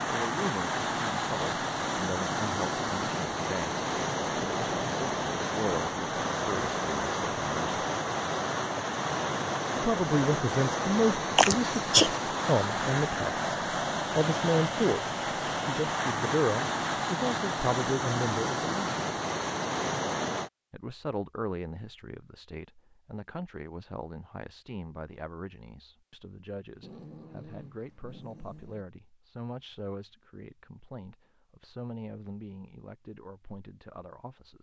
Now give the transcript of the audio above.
Well, rumors can trouble and live in unhelpful conditions today, but it was also spoiled with curiously looking mercenaries. He probably represents the most aristocratic Tom and the cast. While this man Ford, who rescued Maduro, was also probably a member of the leadership. It was settled early in the history of the state, and the country was held in high esteem by the Aborigines. Most of the judges have had great personal popularity, so much so as to create complaint of so many of them being elected or appointed to other offices.